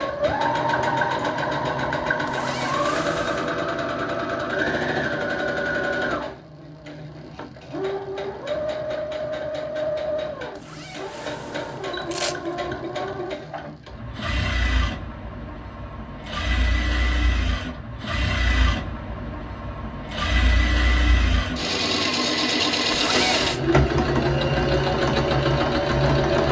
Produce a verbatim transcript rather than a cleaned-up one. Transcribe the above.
(no speech)